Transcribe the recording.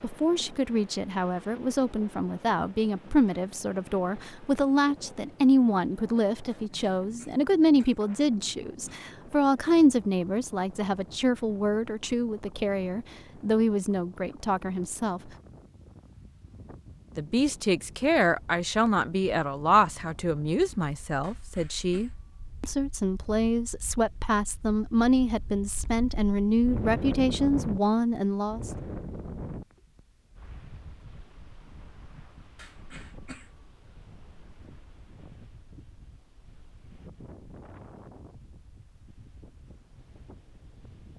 Before she could reach it, however, it was open from without, being a primitive sort of door, with a latch that anyone could lift if he chose, and a good many people did choose, for all kinds of neighbors liked to have a cheerful word or two with the carrier, though he was no great talker himself. "The beast takes care I shall not be at a loss how to amuse myself," said she. Concerts and plays swept past them, money had been spent and renewed, reputations won and lost.